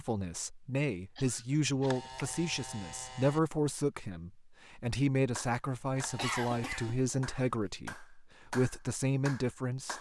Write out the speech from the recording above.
playfulness, nay, his usual facetiousness, never forsook him, and he made a sacrifice of his life to his integrity, with the same indifference